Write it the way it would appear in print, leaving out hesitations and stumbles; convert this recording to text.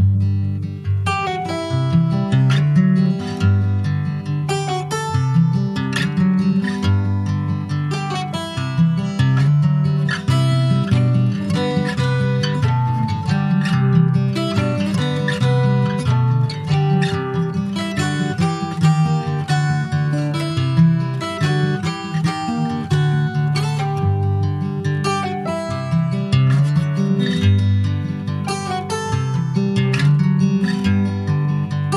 (no speech)